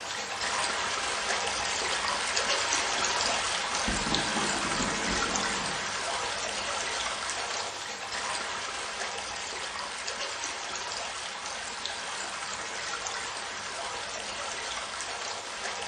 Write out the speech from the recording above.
(no speech)